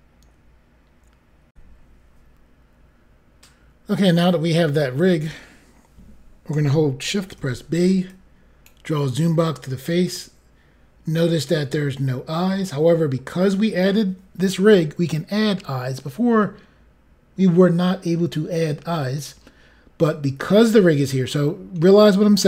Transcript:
Okay, now that we have that rig, we're going to hold Shift, press B, draw a zoom box to the face. Notice that there's no eyes. However, because we added this rig, we can add eyes. Before, we were not able to add eyes, but because the rig is here, so realize what I'm saying.